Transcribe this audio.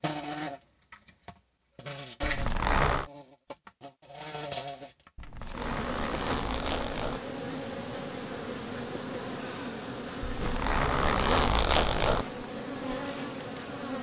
(no speech)